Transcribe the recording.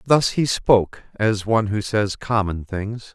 Thus he spoke, as one who says common things.